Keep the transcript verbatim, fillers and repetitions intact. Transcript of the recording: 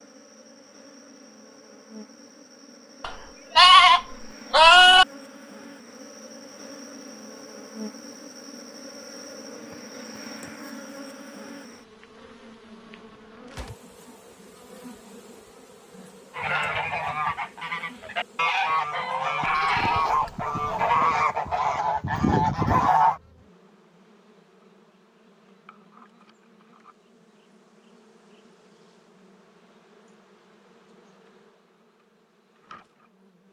(no speech)